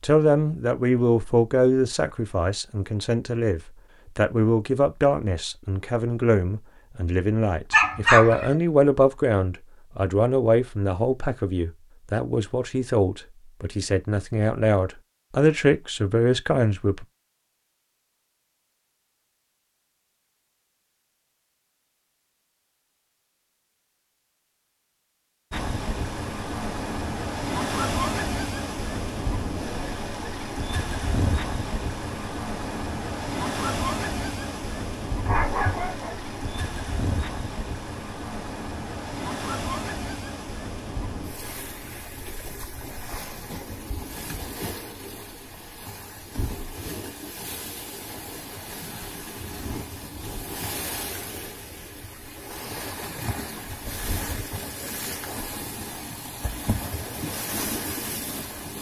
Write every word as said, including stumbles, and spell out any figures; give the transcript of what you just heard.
Tell them that we will forego the sacrifice and consent to live, that we will give up darkness and cavern gloom and live in light. If I were only well above ground, I'd run away from the whole pack of you." That was what he thought, but he said nothing out loud. Other tricks of various kinds were